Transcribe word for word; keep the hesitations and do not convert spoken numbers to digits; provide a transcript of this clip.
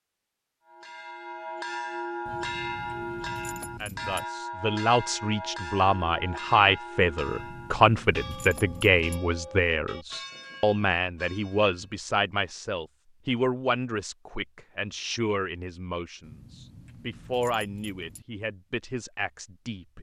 And thus, the louts reached Vlama in high feather, confident that the game was theirs. All man that he was beside myself, he were wondrous quick and sure in his motions. Before I knew it, he had bit his axe deep